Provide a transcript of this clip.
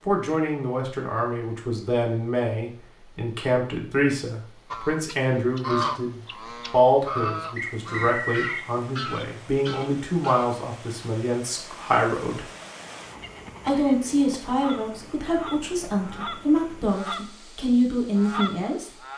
Before joining the Western Army, which was then in May, encamped at Drissa, Prince Andrew visited Bald Hills, which was directly on his way, being only 2 miles off the Smolensk high road. I don't see his fireworks. Good help uçuş Andrew. Can you do anything else?